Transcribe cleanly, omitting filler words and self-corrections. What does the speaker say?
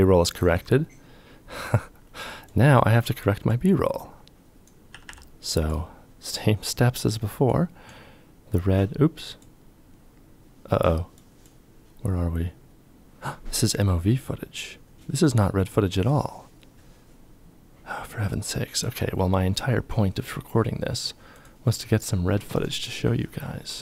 A-roll is corrected. Now I have to correct my B-roll. So, same steps as before. The red, oops. Uh-oh. Where are we? This is MOV footage. This is not red footage at all. Oh, for heaven's sakes. Okay, well my entire point of recording this was to get some red footage to show you guys.